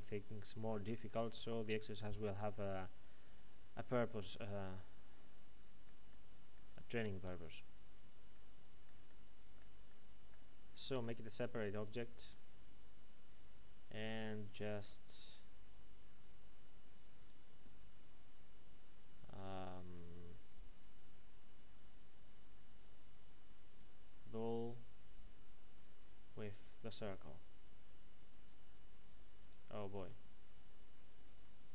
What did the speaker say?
things more difficult, so the exercise will have a purpose, a training purpose. So make it a separate object and just ball with the circle. Oh boy.